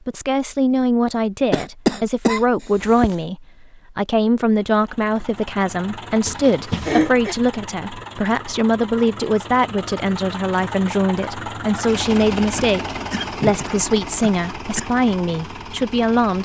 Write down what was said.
but scarcely knowing what I did, as if a rope were drawing me. I came from the dark mouth of the chasm, and stood, afraid to look at her. Perhaps your mother believed it was that which had entered her life and ruined it, and so she made the mistake, lest the sweet singer, espying me, should be alarmed